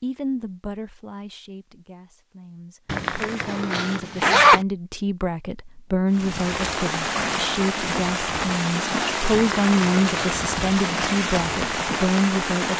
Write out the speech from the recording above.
Even the butterfly-shaped gas flames posed on the ends of the suspended T-bracket burned without a quiver. Shaped gas flames posed on the ends of the suspended T-bracket burned without a